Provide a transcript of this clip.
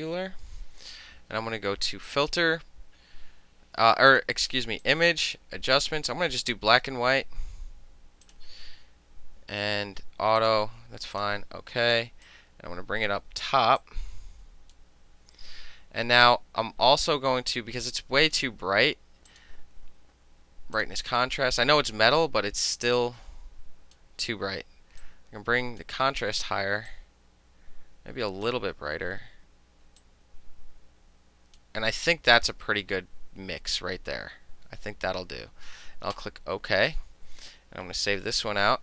and I'm going to go to filter, image, adjustments. I'm going to just do black and white, and auto, that's fine, okay. And I'm going to bring it up top. And now I'm also going to, because it's way too bright, brightness contrast. I know it's metal, but it's still too bright. I'm going to bring the contrast higher, maybe a little bit brighter. And I think that's a pretty good mix right there. I think that'll do. And I'll click OK. And I'm going to save this one out.